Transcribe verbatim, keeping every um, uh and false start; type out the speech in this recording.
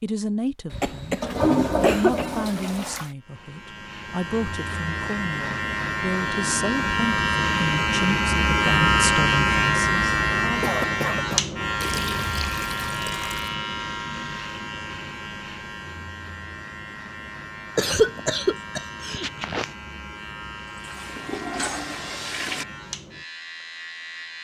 It is a native plant, not found in this neighbourhood. I brought it from Cornwall, where it is so plentiful in the chinks of the plant's stone faces.